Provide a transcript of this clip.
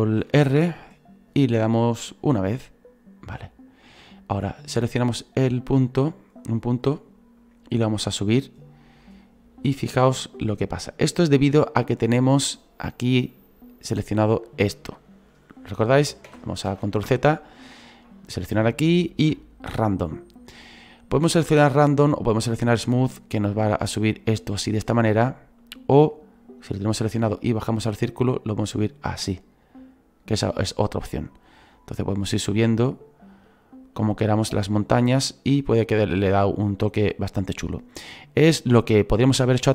el R y le damos una vez. Vale. Ahora seleccionamos un punto y lo vamos a subir. Y fijaos lo que pasa. Esto es debido a que tenemos aquí seleccionado esto. ¿Recordáis? Vamos a Control Z, seleccionar aquí y Random. Podemos seleccionar Random o podemos seleccionar Smooth, que nos va a subir esto así de esta manera. O si lo tenemos seleccionado y bajamos al círculo, lo podemos subir así. Que esa es otra opción. Entonces podemos ir subiendo como queramos las montañas y puede que le da un toque bastante chulo. Es lo que podríamos haber hecho